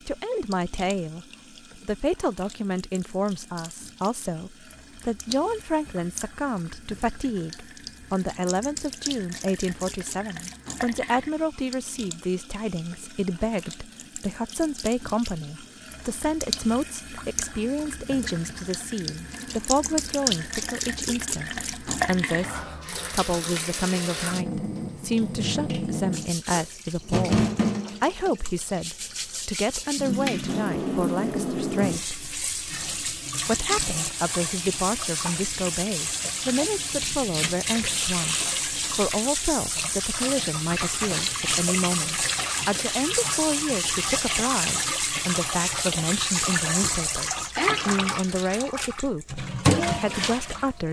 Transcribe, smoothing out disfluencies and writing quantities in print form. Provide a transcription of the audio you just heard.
To end my tale, the fatal document informs us also that John Franklin succumbed to fatigue on the 11th of June 1847. When the Admiralty received these tidings, it begged the Hudson's Bay Company to send its most experienced agents to the scene. The fog was growing thicker each instant, and this, coupled with the coming of night, seemed to shut them in as with a pall. "I hope," he said, "to get underway tonight for Lancaster Strait." What happened after his departure from Biscoe Bay? The minutes that followed were anxious ones, for all felt that a collision might occur at any moment. At the end of 4 years he took a prize, and the fact was mentioned in the newspapers. Being on the rail of the poop, had just uttered